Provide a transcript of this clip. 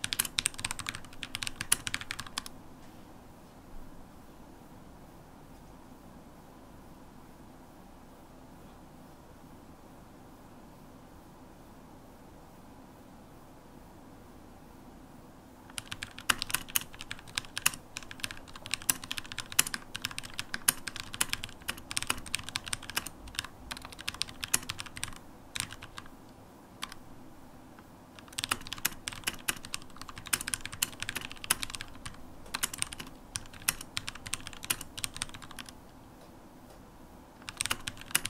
(no speech)